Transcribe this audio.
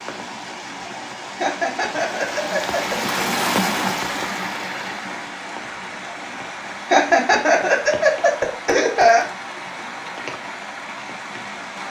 (no speech)